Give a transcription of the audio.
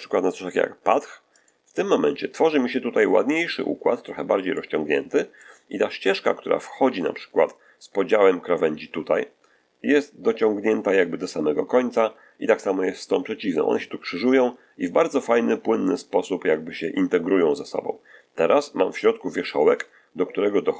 przykład na coś takiego jak Path, w tym momencie tworzy mi się tutaj ładniejszy układ, trochę bardziej rozciągnięty i ta ścieżka, która wchodzi na przykład z podziałem krawędzi tutaj, jest dociągnięta jakby do samego końca i tak samo jest z tą przeciwną. One się tu krzyżują i w bardzo fajny, płynny sposób jakby się integrują ze sobą. Teraz mam w środku wierzchołek, do którego